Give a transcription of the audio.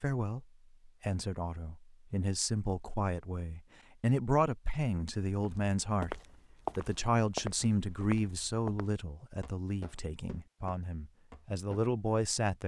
"Farewell," answered Otto, in his simple, quiet way, and it brought a pang to the old man's heart that the child should seem to grieve so little at the leave-taking upon him, as the little boy sat